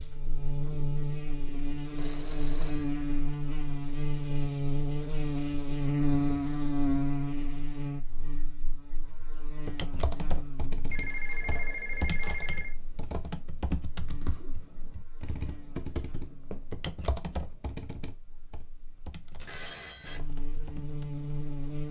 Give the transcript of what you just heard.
(no speech)